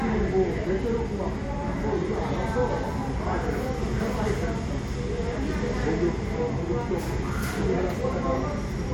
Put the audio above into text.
(no speech)